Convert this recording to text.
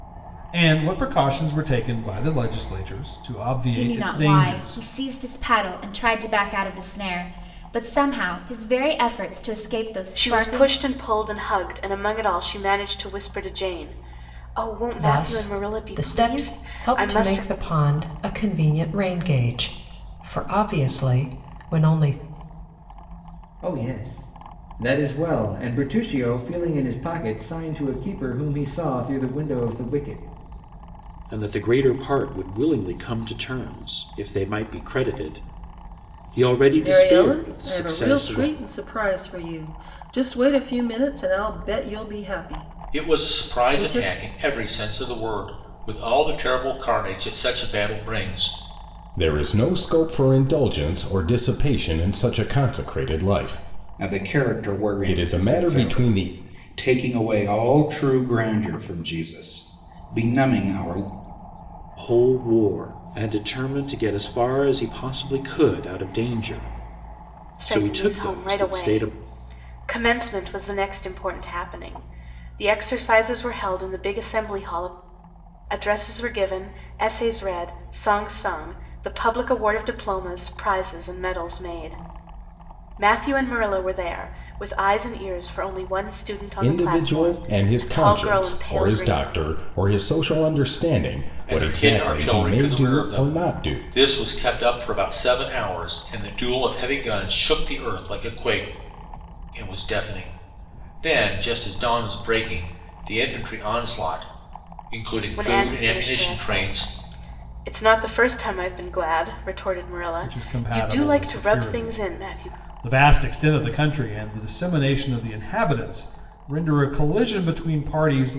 And what precautions were taken by the legislators to obviate its dangers? He knew not why. He seized his paddle and tried to back out of the snare, but somehow his very efforts to escape those sparkling... She was pushed and pulled and hugged, and among it all she managed to whisper to Jane, "Oh, won't Matthew and Marilla be pleased? The steps helped to make the pond a convenient rain gauge, for obviously, when only... Oh, yes. That is well, and Bertuccio, feeling in his pocket, signed to a keeper whom he saw through the window of the wicket. And that the greater part would willingly come to terms, if they might be credited. He already despaired of the success of... I have a real treat and surprise for you. Just wait a few minutes and I'll bet you'll be happy. It was a surprise attack in every sense of the word, with all the terrible carnage that such a battle brings. There is no scope for indulgence or dissipation in such a consecrated life. Now the character wherein it is a matter between the taking away all true grandeur from Jesus, benumbing our whole war, and determined to get as far as he possibly could out of danger. So he took home right away. Commencement was the next important happening. The exercises were held in the big assembly hall. Addresses were given, essays read, songs sung, the public award of diplomas, prizes, and medals made. Matthew and Marilla were there, with eyes and ears for only one student on the platform. Individual and his conscience, or his doctor, or his social understanding, what exactly he may do or not do. This was kept up for about 7 hours, and the duel of heavy guns shook the earth like a quake. It was deafening. Then, just as dawn was breaking, the infantry onslaught, including food and ammunition trains. "It's not the first time I've been glad," retorted Marilla. "You do like to rub things in, Matthew." The vast extent of the country and the dissemination of the inhabitants render a collision between parties